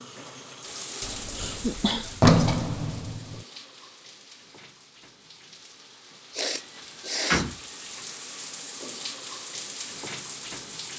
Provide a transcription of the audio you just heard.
(no speech)